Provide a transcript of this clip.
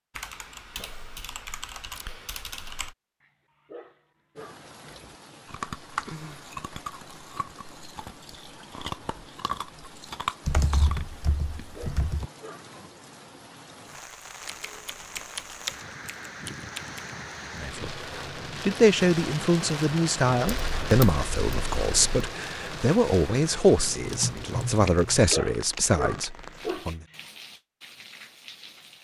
Did they show the influence of the new style? Cinema film, of course, but there were always horses and lots of other accessories besides.